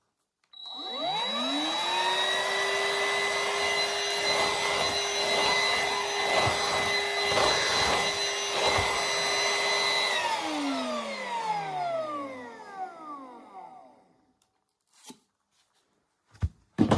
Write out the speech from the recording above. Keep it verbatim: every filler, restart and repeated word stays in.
(no speech)